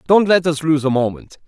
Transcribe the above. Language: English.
Don't let us lose a moment.